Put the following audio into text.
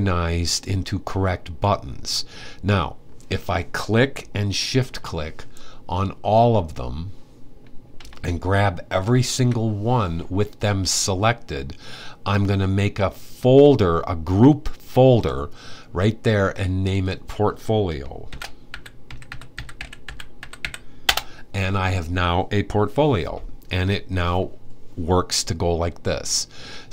organized into correct buttons. Now, if I click and shift click on all of them and grab every single one with them selected, I'm going to make a folder, a group folder right there, and name it portfolio. And I have now a portfolio, and it now works to go like this.